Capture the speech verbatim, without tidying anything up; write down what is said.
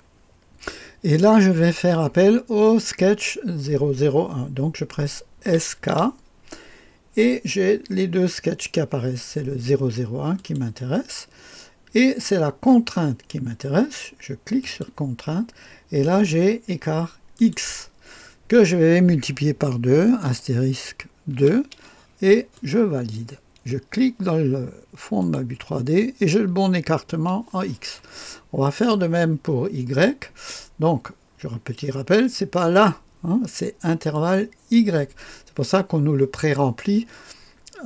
Et là, je vais faire appel au sketch zéro zéro un. Donc, je presse S K. Et j'ai les deux sketchs qui apparaissent. C'est le zéro zéro un qui m'intéresse. Et c'est la contrainte qui m'intéresse. Je clique sur contrainte. Et là, j'ai écart X que je vais multiplier par deux, astérisque deux. Et je valide. Je clique dans le fond de ma vue trois D et j'ai le bon écartement en X. On va faire de même pour Y. Donc, je un petit rappel, c'est pas là, hein, c'est intervalle Y. C'est pour ça qu'on nous le pré-remplit